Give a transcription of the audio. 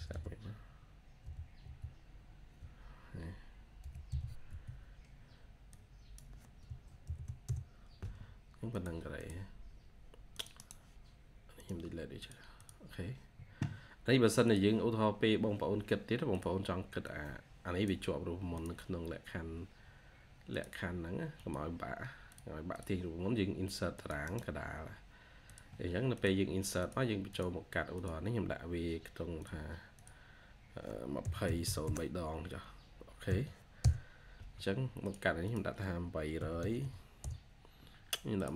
Esa buena. Những phần năng cái này em đi lại đi chơi. Ok. Đây bữa sân này dương ô tô p bông phun kịch tiết bông phun trong kịch anh ấy bị chọn rồi một nông lẹ khăn nắng mọi bạ thì muốn dương insert ráng cả đà là để nhấn là p dương insert nó dương bị cho một card ô tô nó nhầm đã vì trong thà mà pay số 7 đòn cho. Ok. Chẳng một card này nhầm đã tham 7 rồi.